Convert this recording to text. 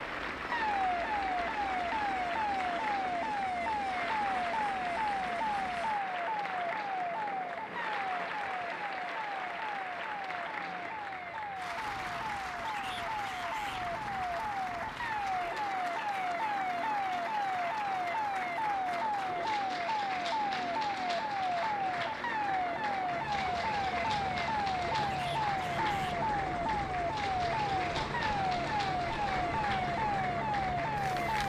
(no speech)